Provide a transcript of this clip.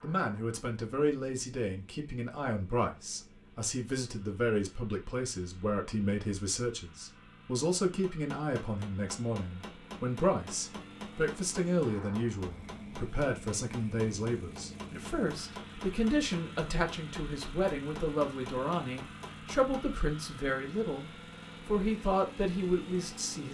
The man who had spent a very lazy day in keeping an eye on Bryce, as he visited the various public places where he made his researches, was also keeping an eye upon him next morning, when Bryce, breakfasting earlier than usual, prepared for a second day's labours. At first, the condition attaching to his wedding with the lovely Dorani troubled the prince very little, for he thought that he would at least see